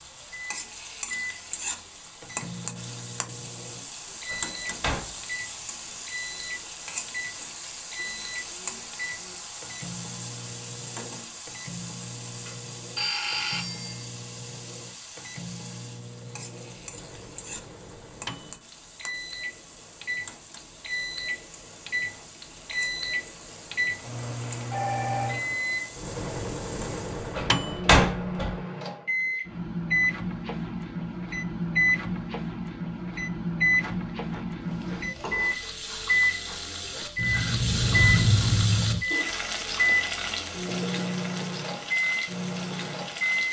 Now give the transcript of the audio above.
(no speech)